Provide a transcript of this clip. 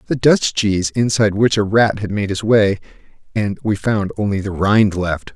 the Dutch cheese inside which a rat had made his way, and we found only the rind left.